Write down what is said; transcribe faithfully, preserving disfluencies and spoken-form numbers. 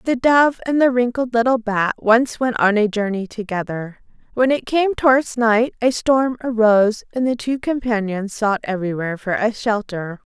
The dove and the wrinkled little bat once went on a journey together. When it came towards night, a storm arose, and the two companions sought everywhere for a shelter.